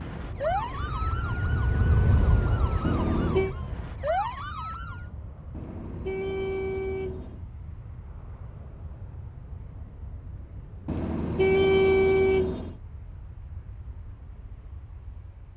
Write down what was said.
(no speech)